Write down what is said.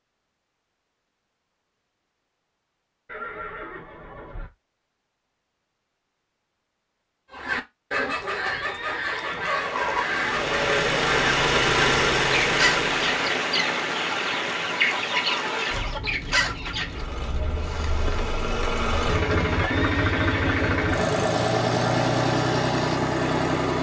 (no speech)